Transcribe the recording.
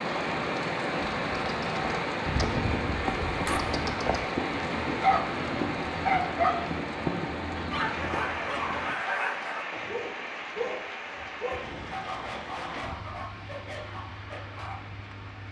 (no speech)